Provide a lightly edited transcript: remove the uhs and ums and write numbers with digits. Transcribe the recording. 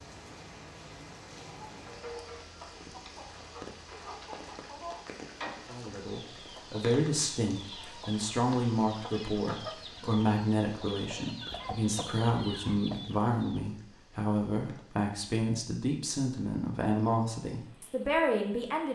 A very distinct and strongly marked rapport or magnetic relation against the crowd which environed me. However, I experienced a deep sentiment of animosity. The burying be ended